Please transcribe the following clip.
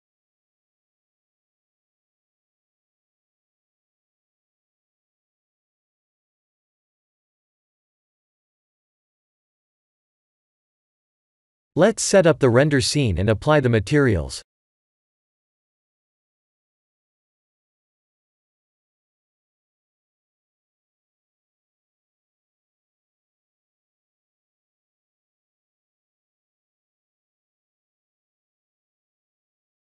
Let's set up the render scene and apply the materials.